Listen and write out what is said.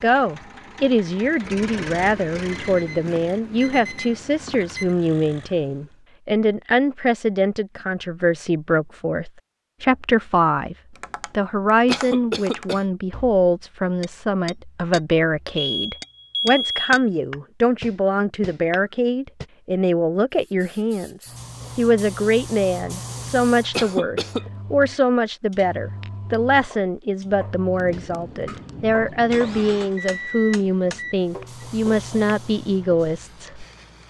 Go. It is your duty rather, retorted the man. You have 2 sisters whom you maintain. And an unprecedented controversy broke forth. Chapter 5. The horizon which one beholds from the summit of a barricade. Whence come you? Don't you belong to the barricade? And they will look at your hands. He was a great man, so much the worse, or so much the better. The lesson is but the more exalted. There are other beings of whom you must think. You must not be egoists.